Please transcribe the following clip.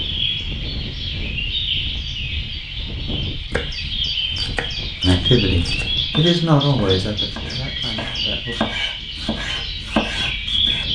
an activity. It is not always at that time.